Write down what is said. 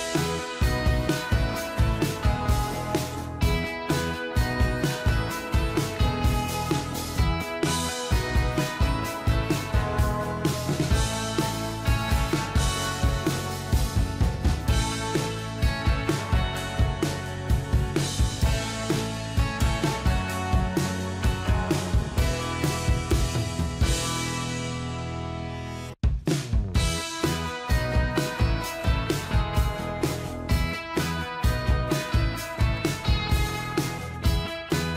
(no speech)